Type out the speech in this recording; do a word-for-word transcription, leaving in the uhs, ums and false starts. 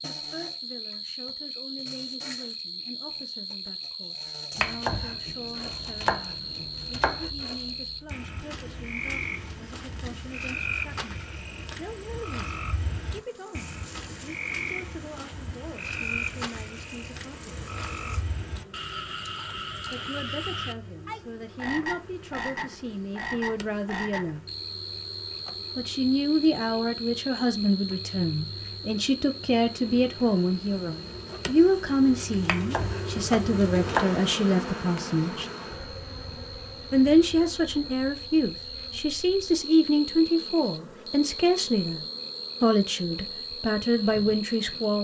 The first villa shelters only ladies-in-waiting and officers of that court, now so shorn of ceremony, until the evening is plunged purposely in darkness as a precaution against shrapnel. No, no, Louisa, keep it on. We still to go out of doors to reach Her Majesty's apartment. But you had better tell him, so that he need not be troubled to see me if he would rather be alone. But she knew the hour at which her husband would return, and she took care to be at home when he arrived. "You will come and see him," she said to the rector as she left the parsonage. "And then she has such an air of youth. She seems this evening twenty-four, and scarcely that. Solitude, battered by wintry squalls,